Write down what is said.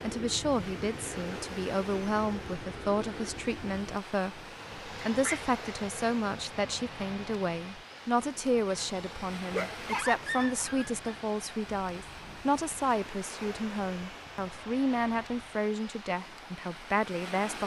and to be sure he did seem to be overwhelmed with the thought of his treatment of her, and this affected her so much that she fainted away. Not a tear was shed upon him, except from the sweetest of all sweet eyes. Not a sigh pursued him home. How 3 men had been frozen to death, and how badly their